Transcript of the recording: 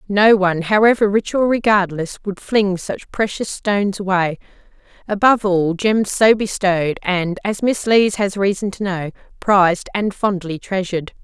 No one, however rich or regardless, would fling such precious stones away. Above all, gems so bestowed and, as Miss Lees has reason to know, prized and fondly treasured.